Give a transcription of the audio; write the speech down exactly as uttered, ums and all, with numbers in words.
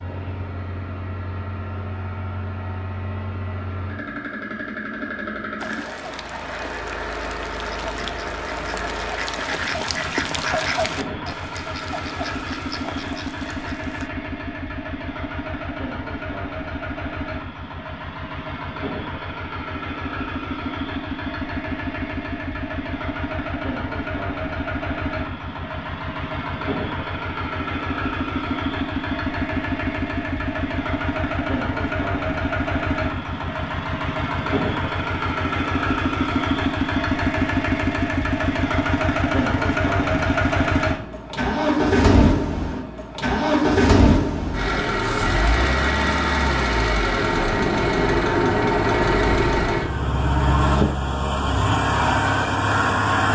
(no speech)